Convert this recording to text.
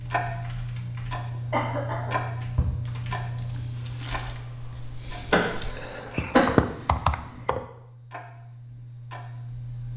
(no speech)